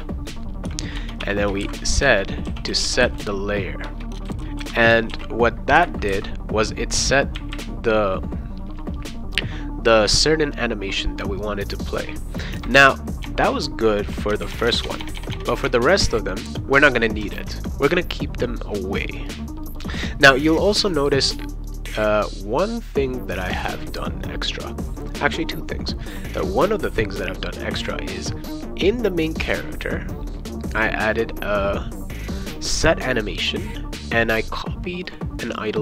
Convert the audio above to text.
and then we said to set the layer. And what that did was it set the certain animation that we wanted to play. Now that was good for the first one, but for the rest of them we're not going to need it. We're going to keep them away. Now you'll also notice one thing that I have done extra, actually two things. One of the things that I've done extra is in the main character I added a set animation and I copied an idle